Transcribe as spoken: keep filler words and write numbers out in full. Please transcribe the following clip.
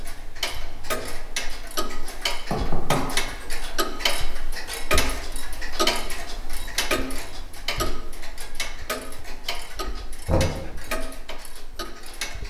(no speech)